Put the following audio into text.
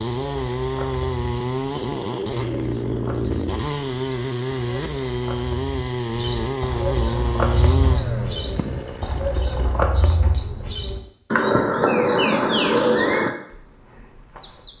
(no speech)